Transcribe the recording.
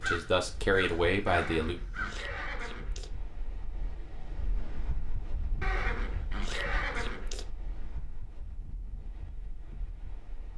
which is thus carried away by the illusion.